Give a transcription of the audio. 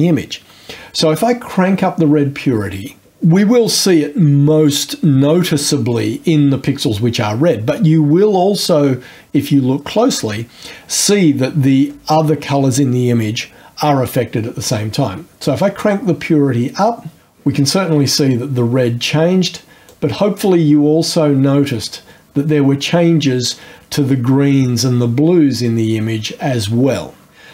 the image. So if I crank up the red purity, we will see it most noticeably in the pixels which are red, but you will also, if you look closely, see that the other colors in the image are affected at the same time. So if I crank the purity up, we can certainly see that the red changed, but hopefully you also noticed that there were changes to the greens and the blues in the image as well.